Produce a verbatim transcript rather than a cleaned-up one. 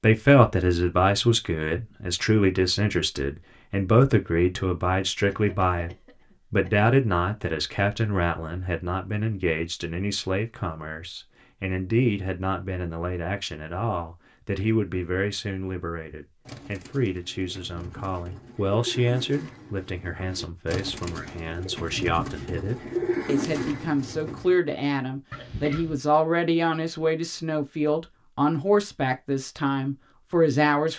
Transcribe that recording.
They felt that his advice was good, as truly disinterested, and both agreed to abide strictly by it, but doubted not that as Captain Rattlin had not been engaged in any slave commerce, and indeed had not been in the late action at all, that he would be very soon liberated, and free to choose his own calling. "Well," she answered, lifting her handsome face from her hands where she often hid it. It had become so clear to Adam that he was already on his way to Snowfield, on horseback this time, for his hours